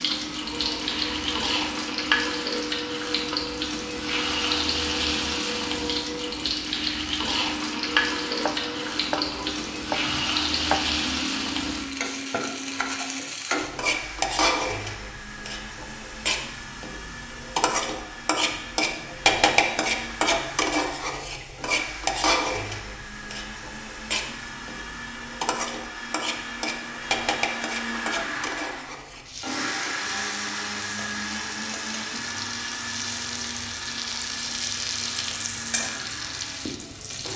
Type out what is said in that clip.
(no speech)